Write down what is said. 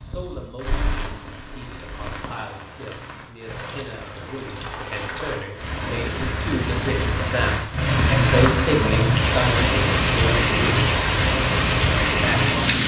Solar motors can be seated upon a pile of silks near the center of the room, and third, made a peculiar hissing sound, as though signaling to someone they were near a room.